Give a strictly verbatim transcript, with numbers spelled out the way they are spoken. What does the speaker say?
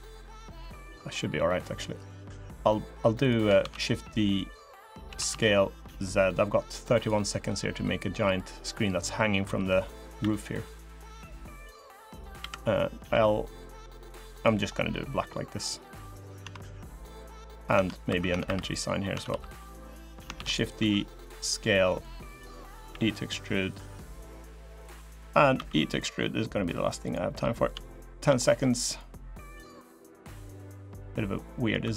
I should be alright actually. I'll I'll do uh, Shift D, Scale Z. I've got thirty-one seconds here to make a giant screen that's hanging from the roof here. Uh, I'll I'm just gonna do it black like this, and maybe an entry sign here as well. Shift D, Scale, E to extrude, and E to extrude is going to be the last thing I have time for. ten seconds. Bit of a weird, isn't it?